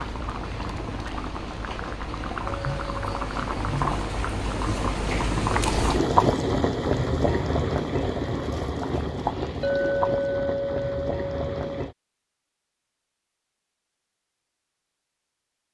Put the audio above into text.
(no speech)